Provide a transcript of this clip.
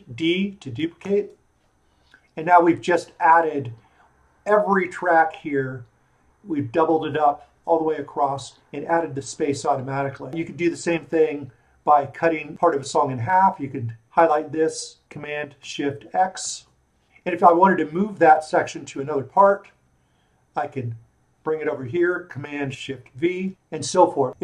D to duplicate. And now we've just added every track here. We've doubled it up all the way across and added the space automatically. You could do the same thing by cutting part of a song in half. You could highlight this, Command Shift X. And if I wanted to move that section to another part, I could bring it over here, Command Shift V, and so forth.